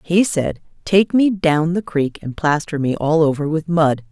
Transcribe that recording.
He said, "Take me down the creek and plaster me all over with mud.